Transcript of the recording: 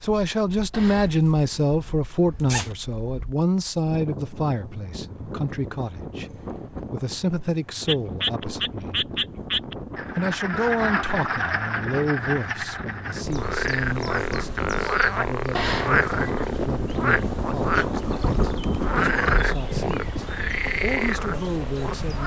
So I shall just imagine myself for a fortnight or so at one side of the fireplace of a country cottage, with a sympathetic soul opposite me, and I shall go on talking in a low voice while the sea sounds in the distance and overhead the earthly flood of wind polishes the ice which the Kennesaw seas. Old Mr. Hurlbird said